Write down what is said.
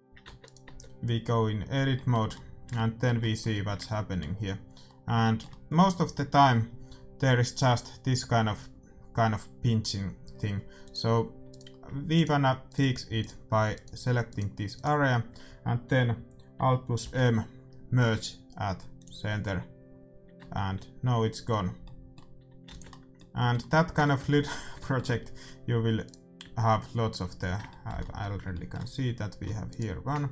We go in edit mode and then we see what's happening here. And most of the time there is just this kind of pinching thing. So we wanna fix it by selecting this area and then Alt+M merge at center, and now it's gone. And that kind of little project you will have lots of the, I already can see that we have here one.